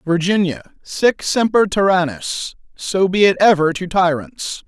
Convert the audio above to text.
Virginia, sic semper tyrannis, so be it ever to tyrants.